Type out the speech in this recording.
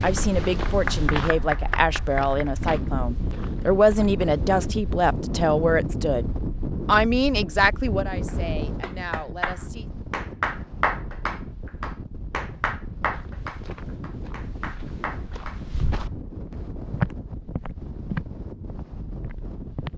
I've seen a big fortune behave like an ash barrel in a cyclone. There wasn't even a dust heap left to tell where it stood. I mean exactly what I say, and now let us see.